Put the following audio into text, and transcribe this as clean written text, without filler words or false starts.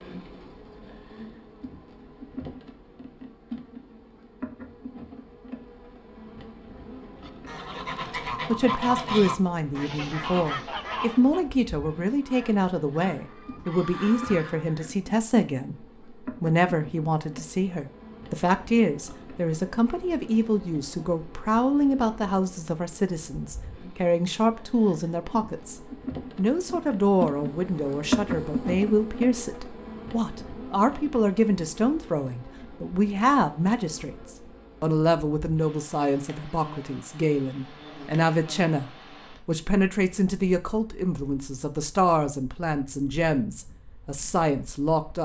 which had passed through his mind the evening before. If Molaguito were really taken out of the way, it would be easier for him to see Tessa again, whenever he wanted to see her. The fact is, there is a company of evil youths who go prowling about the houses of our citizens, carrying sharp tools in their pockets. No sort of door or window or shutter but they will pierce it. What? Our people are given to stone throwing, but we have magistrates. On a level with the noble science of Hippocrates, Galen, and Avicenna, which penetrates into the occult influences of the stars and plants and gems, a science locked